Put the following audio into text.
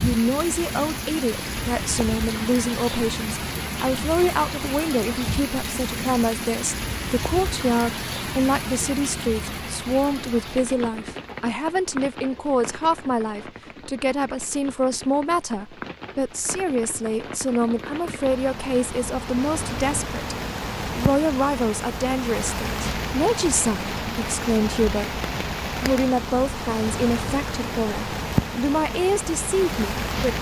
You noisy old idiot, cried Sir Norman, losing all patience. I'll throw you out of the window if you keep up such a clamor as this. The courtyard, unlike the city streets, swarmed with busy life. I haven't lived in courts half my life to get up a scene for a small matter. But seriously, Sir Norman, I'm afraid your case is of the most desperate. Royal rivals are dangerous things. Regicide! Exclaimed Hubert, holding up both hands in affected horror. Do my ears deceive me? With